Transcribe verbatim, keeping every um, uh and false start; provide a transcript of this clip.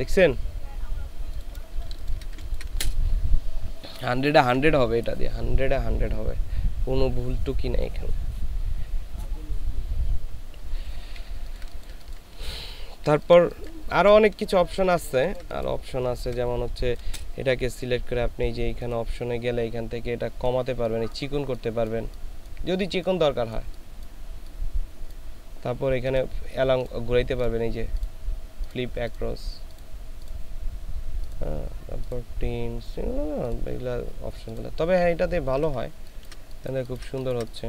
দেখছেন হান্ড্রেডে হান্ড্রেড হবে, এটা দিয়ে হান্ড্রেডে হান্ড্রেড হবে, কোনো ভুল টুকি নাই এখানে। তারপর আরও অনেক কিছু অপশন আছে, আর অপশন আছে যেমন হচ্ছে এটাকে সিলেক্ট করে আপনি যে এইখানে অপশনে গেলে এখান থেকে এটা কমাতে পারবেন, চিকন করতে পারবেন যদি চিকন দরকার হয়। তারপর এখানে অ্যালং ঘুরাইতে পারবেন, এই যে ফ্লিপ অ্যাক্রস, হ্যাঁ তারপর টিমস এগুলো অপশনগুলো। তবে হ্যাঁ এটাতে ভালো হয়, এটা খুব সুন্দর হচ্ছে।